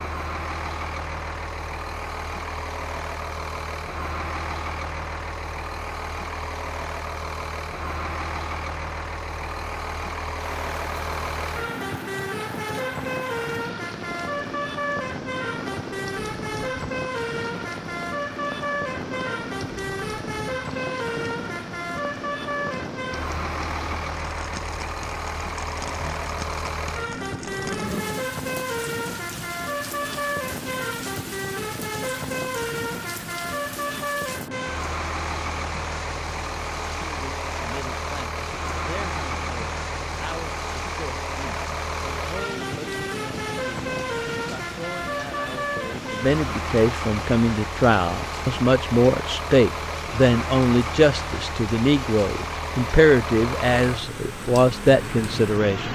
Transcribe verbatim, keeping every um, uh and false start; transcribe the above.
prevented the case from coming to trial was much more at stake than only justice to the Negro, imperative as was that consideration.